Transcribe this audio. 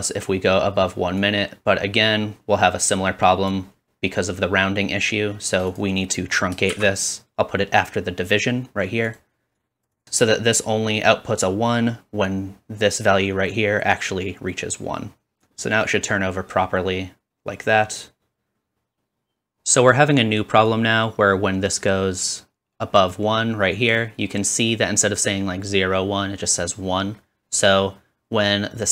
if we go above 1 minute, but again, we'll have a similar problem because of the rounding issue, so we need to truncate this. I'll put it after the division right here, so that this only outputs a 1 when this value right here actually reaches 1. So now it should turn over properly like that. So we're having a new problem now where when this goes above 1 right here, you can see that instead of saying like 0, 1, it just says 1. So when the